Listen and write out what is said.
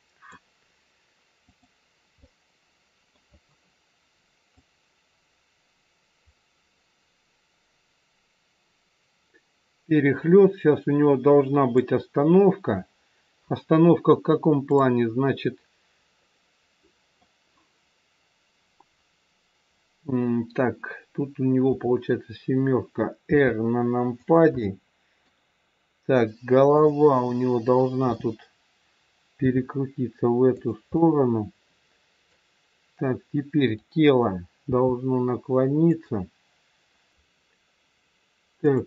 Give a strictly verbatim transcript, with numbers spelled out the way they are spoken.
Перехлёст. Сейчас у него должна быть остановка. Остановка в каком плане? Значит, так, тут у него получается семерка R на нампаде. Так, голова у него должна тут перекрутиться в эту сторону. Так, теперь тело должно наклониться. Так,